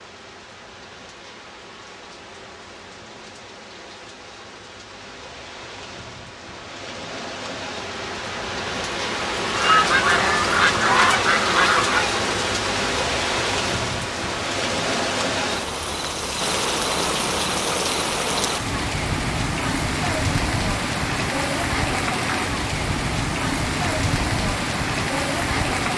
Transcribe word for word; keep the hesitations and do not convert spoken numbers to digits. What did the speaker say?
(no speech)